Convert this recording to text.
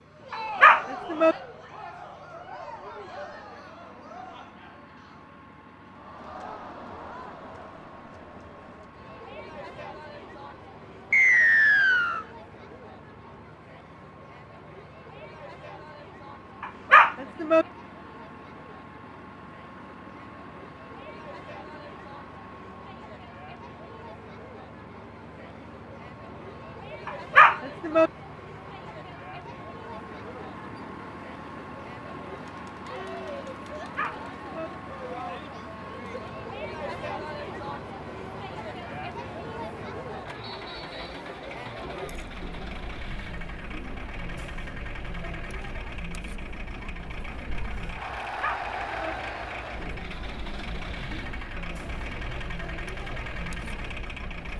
That's the most. That's the most. That's the most.